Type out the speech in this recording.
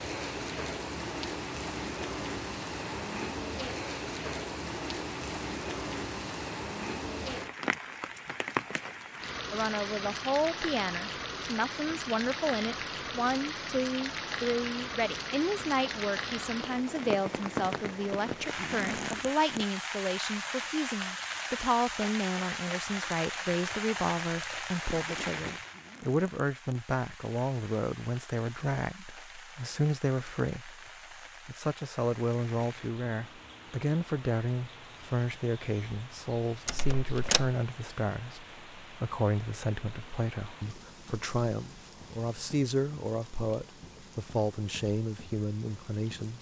Run over the whole piano. Nothing's wonderful in it. 1, 2, 3, ready. In his night work, he sometimes avails himself of the electric current of the lightning installation for fusing them. The tall, thin man on Anderson's right raised the revolver and pulled the trigger. It would have urged them back along the road whence they were dragged, as soon as they were free. But such a solid will is all too rare. Again, for doubting, furnished the occasion, souls seeming to return under the stars, according to the sentiment of Plato. For triumph, or of Caesar, or of poet, the fault and shame of human inclination.